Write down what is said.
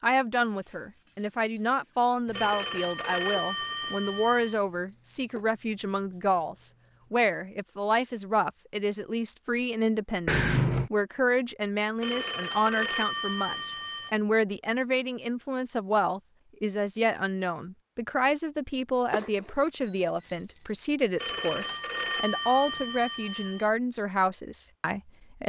I have done with her, and if I do not fall on the battlefield, I will, when the war is over, seek a refuge among the Gauls, where, if the life is rough, it is at least free and independent, where courage and manliness and honor count for much, and where the enervating influence of wealth is as yet unknown. The cries of the people at the approach of the elephant preceded its course, and all took refuge in gardens or houses. And